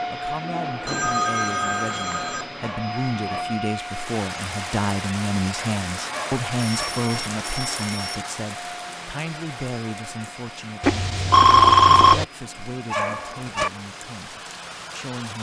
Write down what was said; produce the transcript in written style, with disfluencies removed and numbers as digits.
A comrade in Company A of my regiment had been wounded a few days before and had died in the enemy's hands. Old hands closed on a pencil note that said, "Kindly bury this unfortunate man." His breakfast waited on the table in the tent, showing him